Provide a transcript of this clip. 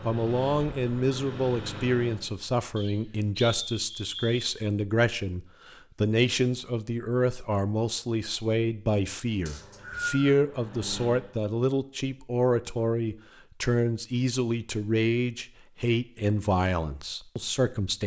From a long and miserable experience of suffering, injustice, disgrace, and aggression, the nations of the earth are mostly swayed by fear. Fear of the sort that a little cheap oratory turns easily to rage, hate, and violence. Circumstance